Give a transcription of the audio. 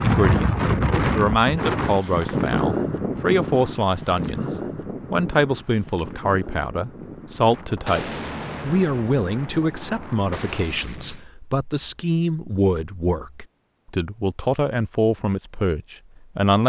Ingredients: the remains of cold roast fowl, 3 or 4 sliced onions, 1 tablespoonful of curry powder, salt to taste. We are willing to accept modifications, but the scheme would work. Will totter and fall from its perch, and unless